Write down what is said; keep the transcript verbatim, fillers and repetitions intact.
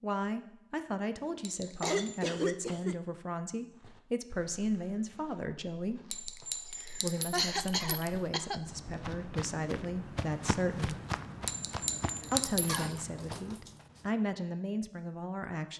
Why, I thought I told you, said Polly, at her wit's end over Phronsie. It's Percy and Van's father, Joey. Well, they must have something right away, said Missus Pepper, decidedly. That's certain. I'll tell you, Daddy said with heat. I imagine the mainspring of all our action